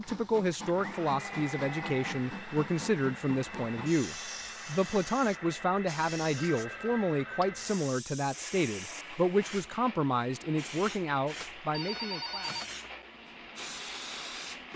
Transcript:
Typical historic philosophies of education were considered from this point of view. The Platonic was found to have an ideal formally quite similar to that stated, but which was compromised in its working out by making a class.